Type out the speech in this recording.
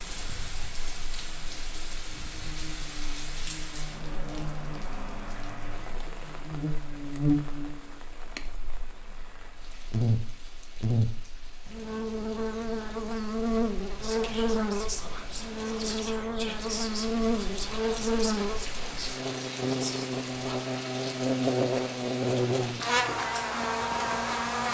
(no speech)